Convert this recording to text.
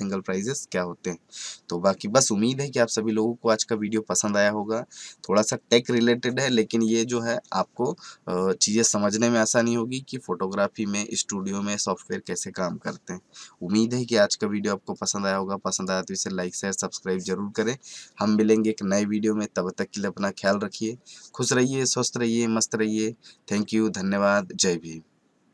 Single prices क्या होते हैं। तो बाकी बस उम्मीद है कि आप सभी लोगों को आज का वीडियो पसंद आया होगा। थोड़ा सा टेक रिलेटेड है, लेकिन ये जो है आपको चीज़ें समझने में आसानी होगी कि फोटोग्राफी में स्टूडियो में सॉफ्टवेयर कैसे काम करते हैं। उम्मीद है कि आज का वीडियो आपको पसंद आया होगा। पसंद आया तो इसे लाइक शेयर सब्सक्राइब जरूर करें। हम मिलेंगे एक नए वीडियो में, तब तक के लिए अपना ख्याल रखिए, खुश रहिए, स्वस्थ रहिए, मस्त रहिए। थैंक यू, धन्यवाद, जय भीम।